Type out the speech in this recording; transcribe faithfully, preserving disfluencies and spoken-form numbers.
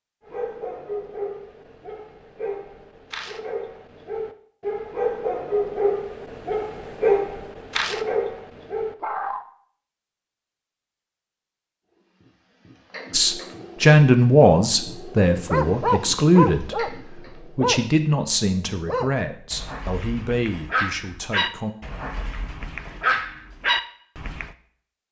Jandon was, therefore, excluded, which he did not seem to regret, though he be who shall take